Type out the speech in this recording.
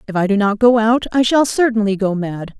If I do not go out, I shall certainly go mad.